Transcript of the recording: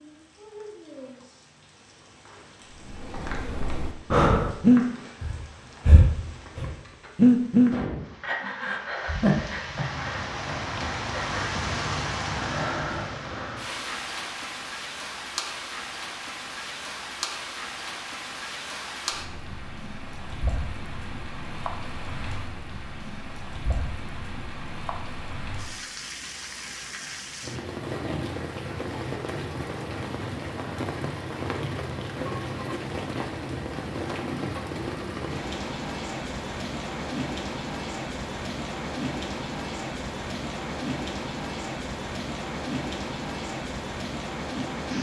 (no speech)